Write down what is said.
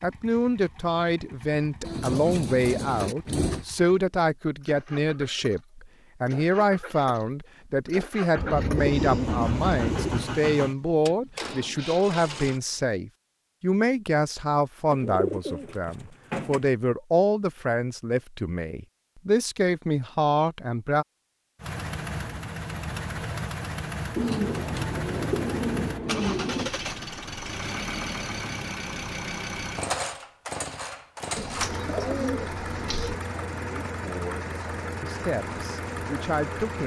At noon the tide went a long way out, so that I could get near the ship, and here I found that if we had but made up our minds to stay on board, we should all have been safe. You may guess how fond I was of them, for they were all the friends left to me. This gave me heart and breath. Steps which I took